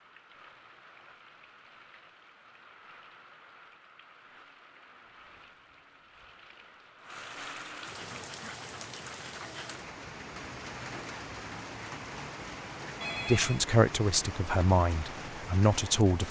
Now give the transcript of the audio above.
Different characteristic of her mind, and not at all